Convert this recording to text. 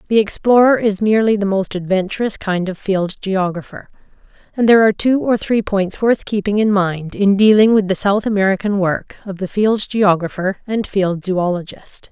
The explorer is merely the most adventurous kind of field geographer, and there are 2 or 3 points worth keeping in mind in dealing with the South American work of the field geographer and field zoologist.